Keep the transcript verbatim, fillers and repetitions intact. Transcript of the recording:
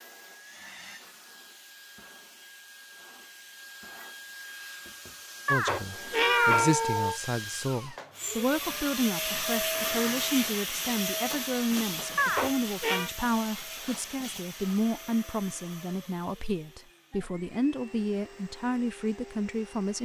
Existing outside the Soul. The work of building up afresh a coalition to withstand the ever-growing menace of the formidable French power could scarcely have been more unpromising than it now appeared. Before the end of the year entirely freed the country from its